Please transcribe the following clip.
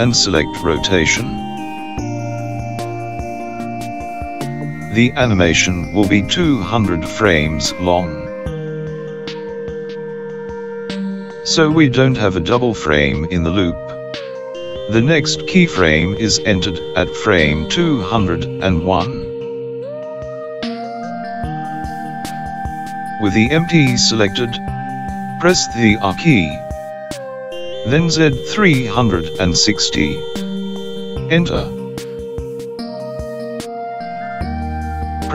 and select rotation. The animation will be 200 frames long. So we don't have a double frame in the loop. The next keyframe is entered at frame 201. With the empty selected, press the R key, then Z360, enter.